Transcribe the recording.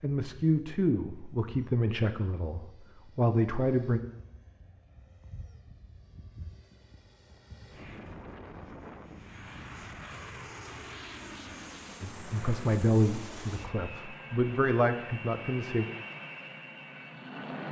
And the skew too will keep them in check a little while they try to bring and press my belly to the cliff. But very likely not from the same